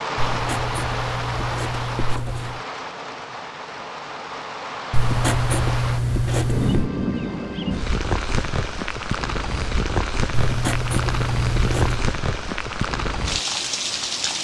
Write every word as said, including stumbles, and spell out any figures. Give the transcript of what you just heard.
(no speech)